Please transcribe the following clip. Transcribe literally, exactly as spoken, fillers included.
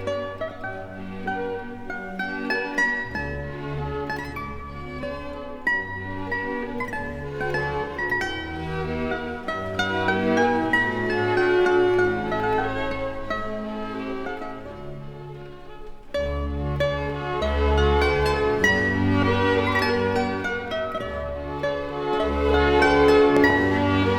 (no speech)